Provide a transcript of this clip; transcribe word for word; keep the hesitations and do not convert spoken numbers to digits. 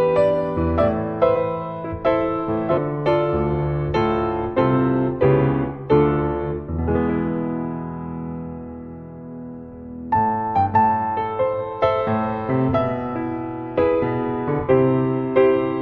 (no speech)